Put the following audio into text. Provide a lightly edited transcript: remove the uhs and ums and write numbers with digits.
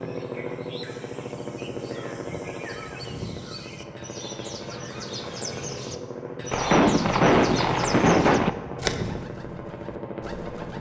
(no speech)